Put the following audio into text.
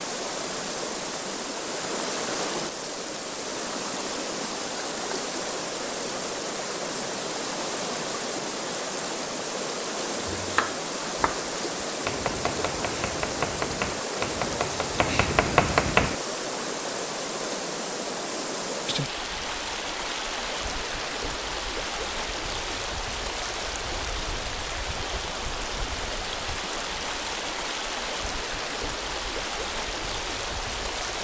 (no speech)